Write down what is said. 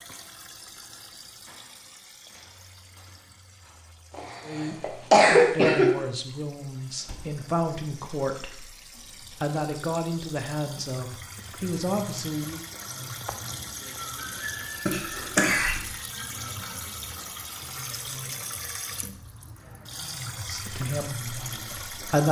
There was rooms in Fountain Court, and that it got into the hands of, he was obviously to him, and